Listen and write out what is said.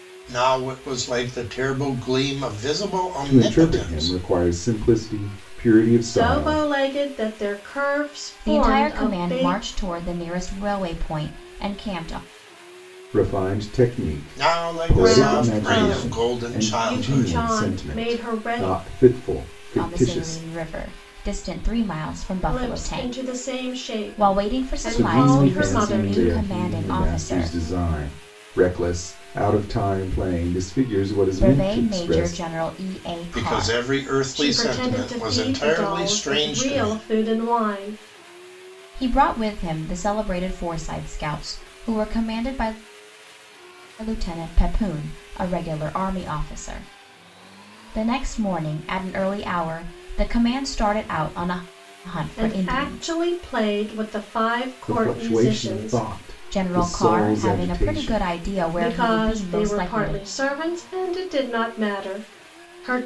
Now it was like the terrible gleam of visible omnipotence. To interpret him requires simplicity, purity of style. So bow-legged that their curves formed. The entire command marched toward the nearest railway point and camped up. Refined technique. Now like the soft rain of golden childhood. Made her ready. Not fitful, fictitious. On the Saline River, distant 3 miles from Buffalo Tank. Into the same shape. While waiting for supplies, we received a new commanding officer. Design. Reckless, out of time playing disfigures what is meant to express. Major General E.A. Carr. Because every earthly sentiment was entirely strange to me. Real food and wine. He brought with him the celebrated Forsyth Scouts, who were commanded by Lieutenant Pepoon, a regular Army officer. The next morning, at an early hour, the command started out on a hunt for Indians. Actually played with the 5 court musicians. General Carr, having a pretty good idea where he would be most likely. Because they were partly servants, and it did not matter.